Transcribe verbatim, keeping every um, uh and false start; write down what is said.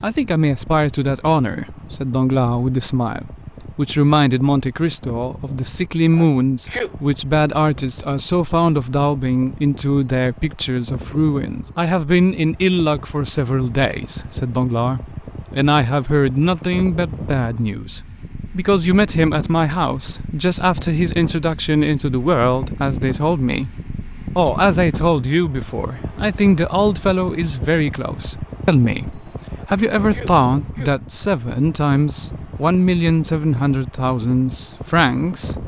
"I think I may aspire to that honor," said Danglars with a smile, which reminded Monte Cristo of the sickly moons which bad artists are so fond of daubing into their pictures of ruins. "I have been in ill luck for several days," said Danglars, "and I have heard nothing but bad news." "Because you met him at my house, just after his introduction into the world, as they told me." "Oh, as I told you before, I think the old fellow is very close. Tell me, have you ever thought that seven times one million seven hundred thousand francs